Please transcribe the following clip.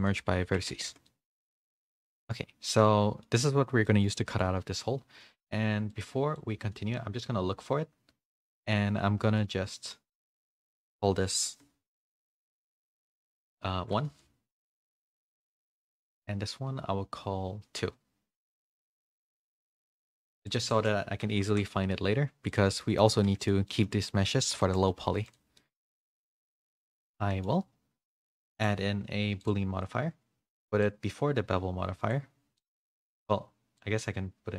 merge by vertices. Okay, so this is what we're going to use to cut out of this hole. And before we continue, I'm just going to look for it. And I'm going to just pull this 1. And this one I will call 2. Just so that I can easily find it later, because we also need to keep these meshes for the low poly. I will add in a Boolean modifier, put it before the bevel modifier. Well, I guess I can put it